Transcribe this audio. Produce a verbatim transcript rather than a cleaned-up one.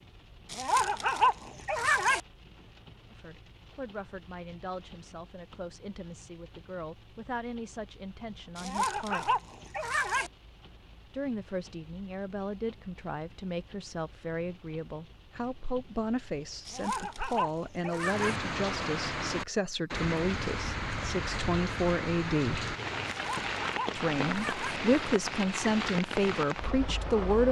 Lord Rufford might indulge himself in a close intimacy with the girl without any such intention on his part. During the first evening, Arabella did contrive to make herself very agreeable. How Pope Boniface sent to Paul and a letter to Justus, successor to Mellitus, six twenty-four A D. Reign, with his consent and favor, preached the word of